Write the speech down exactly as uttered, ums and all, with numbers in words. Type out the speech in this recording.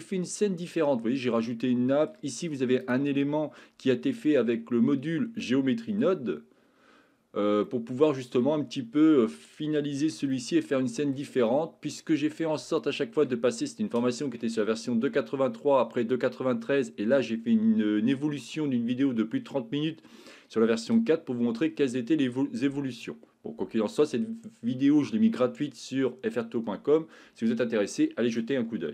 fait une scène différente. Vous voyez, j'ai rajouté une nappe. Ici, vous avez un élément qui a été fait avec le module Geometry Node euh, pour pouvoir justement un petit peu finaliser celui-ci et faire une scène différente, puisque j'ai fait en sorte à chaque fois de passer, c'était une formation qui était sur la version deux point quatre-vingt-trois, après deux point quatre-vingt-treize, et là j'ai fait une, une évolution d'une vidéo de plus de trente minutes sur la version quatre pour vous montrer quelles étaient les évolutions. Bon, quoi qu'il en soit, cette vidéo, je l'ai mis gratuite sur f r to point com. Si vous êtes intéressé, allez jeter un coup d'œil.